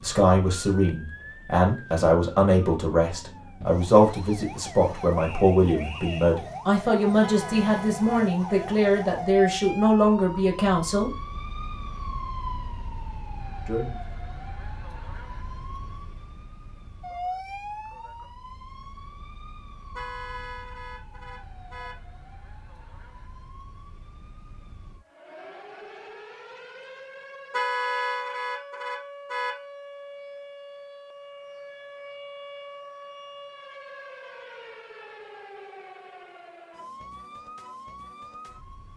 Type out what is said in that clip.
The sky was serene, and, as I was unable to rest, I resolved to visit the spot where my poor William had been murdered. I thought your Majesty had this morning declared that there should no longer be a council. Jordan?